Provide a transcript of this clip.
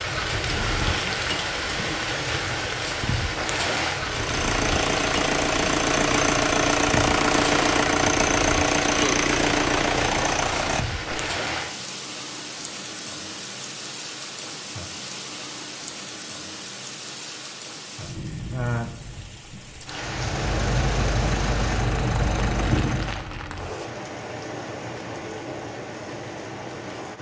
(no speech)